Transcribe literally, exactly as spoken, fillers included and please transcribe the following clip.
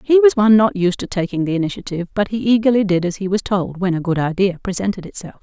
He was one not used to taking the initiative, but he eagerly did as he was told when a good idea presented itself.